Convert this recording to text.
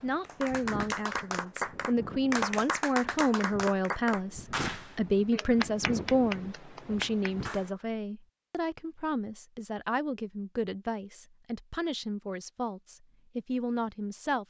Not very long afterwards, when the Queen was once more at home in her royal palace, a baby princess was born, whom she named Desirée. All that I can promise is that I will give him good advice, and punish him for his faults, if he will not himself